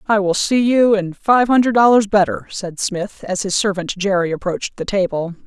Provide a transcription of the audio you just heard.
"I will see you and $500 better," said Smith as his servant Jerry approached the table.